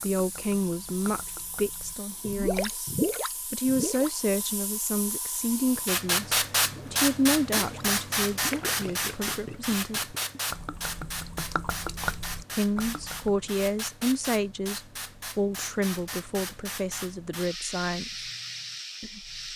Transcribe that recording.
The old king was much vexed on hearing this, but he was so certain of his son's exceeding cleverness that he had no doubt might appear exactly as the prince represented. Kings, courtiers, and sages all trembled before the professors of the dread science.